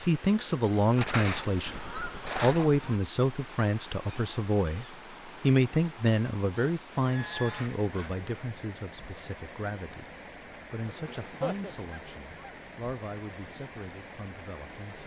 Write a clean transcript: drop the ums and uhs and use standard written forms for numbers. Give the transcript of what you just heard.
He thinks of a long translation, all the way from the south of France to Upper Savoy. He may think then of a very fine sorting over by differences of specific gravity. But in such a fine selection larvae would be separated from developed insects.